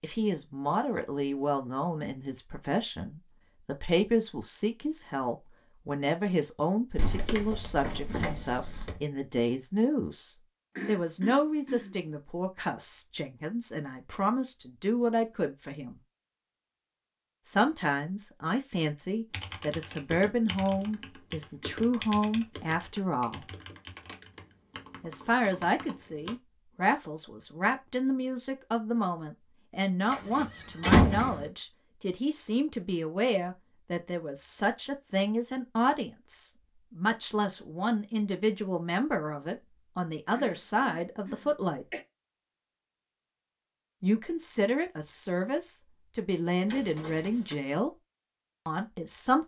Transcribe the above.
If he is moderately well known in his profession, the papers will seek his help whenever his own particular subject comes up in the day's news. There was no resisting the poor cuss, Jenkins, and I promised to do what I could for him. Sometimes I fancy that a suburban home is the true home after all. As far as I could see, Raffles was wrapped in the music of the moment, and not once, to my knowledge, did he seem to be aware that there was such a thing as an audience, much less one individual member of it on the other side of the footlights. You consider it a service to be landed in Reading jail? Aunt is something